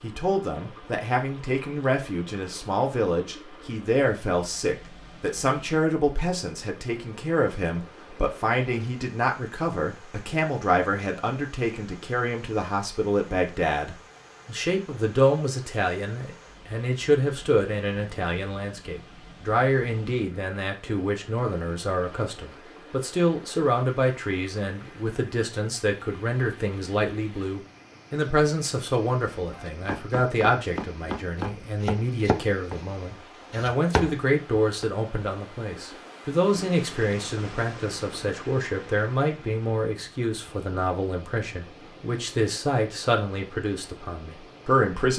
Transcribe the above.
He told them that having taken refuge in a small village, he there fell sick, that some charitable peasants had taken care of him, but finding he did not recover, a camel driver had undertaken to carry him to the hospital at Baghdad. The shape of the dome was Italian, and it should have stood in an Italian landscape, drier indeed than that to which northerners are accustomed, but still surrounded by trees and with a distance that could render things lightly blue. In the presence of so wonderful a thing, I forgot the object of my journey and the immediate care of the moment, and I went through the great doors that opened on the place. To those inexperienced in the practice of such worship, there might be more excuse for the novel impression which this sight suddenly produced upon me. Her imprisonment